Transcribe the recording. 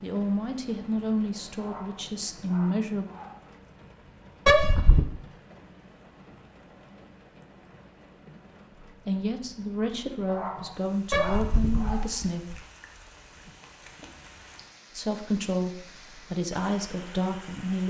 The Almighty had not only stored riches immeasurable. And yet the wretched rogue was going toward him like a snake. Self-control, but his eyes got darker and he